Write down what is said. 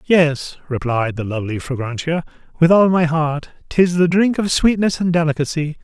"Yes," replied the lovely Fragrantia, "with all my heart. 'Tis the drink of sweetness and delicacy.